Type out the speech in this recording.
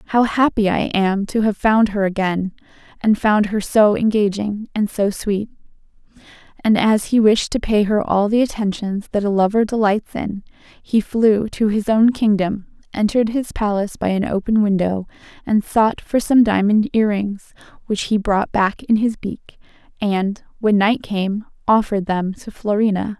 How happy I am to have found her again, and found her so engaging and so sweet. And as he wished to pay her all the attentions that a lover delights in, he flew to his own kingdom, entered his palace by an open window, and sought for some diamond earrings, which he brought back in his beak, and, when night came, offered them to Florina.